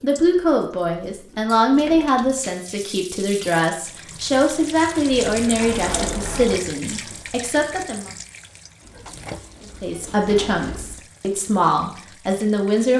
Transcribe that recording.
The Blue Cove boys, and long may they have the sense to keep to their dress, show us exactly the ordinary dress of the citizen, except that the place of the trunks is small, as in the Windsor